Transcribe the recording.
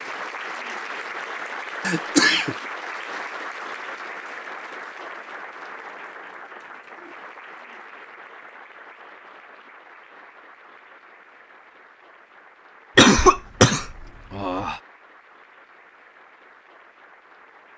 (no speech)